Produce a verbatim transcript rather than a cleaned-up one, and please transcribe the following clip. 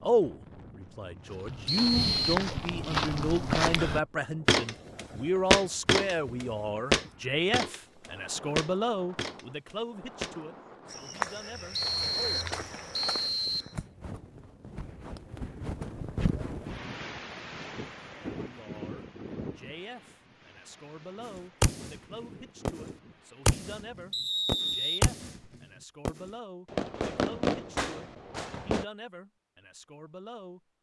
"Oh," replied George, "you don't be under no kind of apprehension. We're all square, we are. J F, and a score below, with a clove hitched to it, so he's done ever. Oh." J F, and a score below, with a clove hitched to it, so he's done ever. J F, and a score below, with a clove hitched to it, so he's done ever. And a score below,